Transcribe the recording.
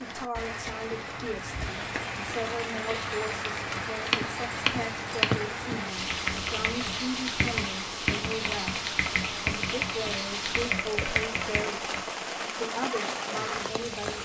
Guitar sounded fiercely, and several male voices proclaimed the sextet decade theme, Johnny Sweetie Henry, over well, and the big whale, big Opie, very well. The others, liking anybody